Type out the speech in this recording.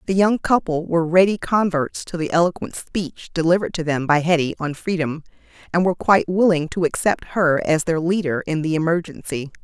The young couple were ready converts to the eloquent speech delivered to them by Hetty on freedom, and were quite willing to accept her as their leader in the emergency.